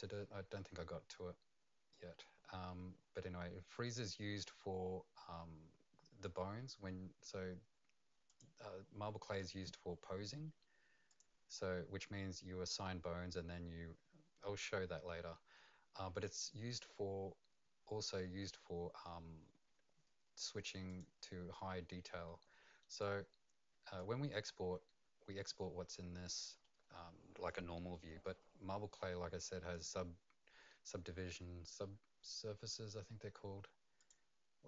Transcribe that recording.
did it. I don't think I got to it yet. But anyway, freezer's used for the bones. Marble clay is used for posing. So, which means you assign bones and then I'll show that later. But it's also used for switching to high detail. So when we export what's in this like a normal view, but marble clay, like I said, has subsurfaces, I think they're called,